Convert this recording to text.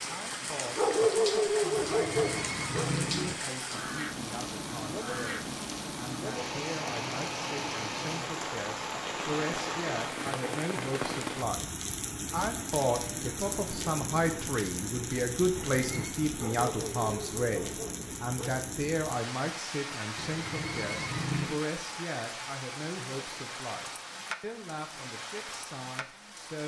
I thought the top of some high tree would be a good place to keep me out of harm's way, and that there I might sit and think of death, for as yet I had no hopes of life. Still left on the ship's side, so